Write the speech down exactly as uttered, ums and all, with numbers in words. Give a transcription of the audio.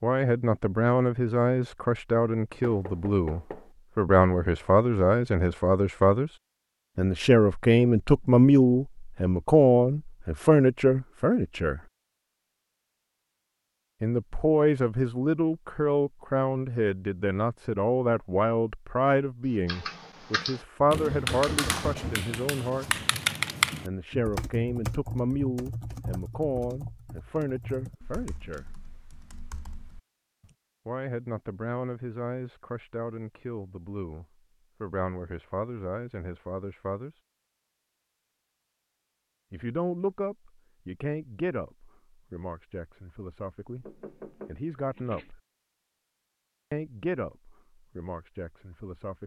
Why had not the brown of his eyes crushed out and killed the blue? For brown were his father's eyes and his father's father's. And the sheriff came and took my mule and my corn and furniture, furniture. In the poise of his little curl-crowned head did there not sit all that wild pride of being which his father had hardly crushed in his own heart? And the sheriff came and took my mule and my corn and furniture, furniture. Why had not the brown of his eyes crushed out and killed the blue? For brown were his father's eyes and his father's father's. If you don't look up, you can't get up, remarks Jackson philosophically, and he's gotten up. Can't get up, remarks Jackson philosophically.